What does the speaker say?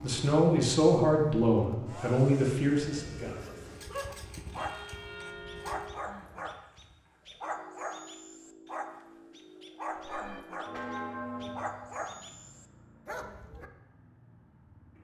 The snow is so hard blown that only the fiercest gust.